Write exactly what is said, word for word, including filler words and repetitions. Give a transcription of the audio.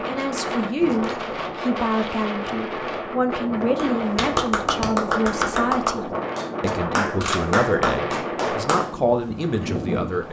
And as for you," he bowed gallantly, "one can readily imagine the charm of your society." "Egg and equal to another egg is not called an image of the other